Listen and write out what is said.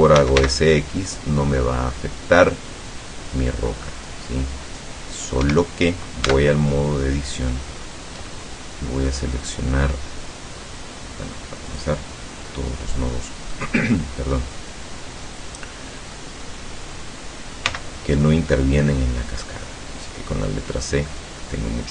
por hago SX no me va a afectar mi roca, ¿sí? Solo que voy al modo de edición y voy a seleccionar, bueno, para comenzar, todos los nodos perdón, que no intervienen en la cascada. Así que con la letra C tengo mucho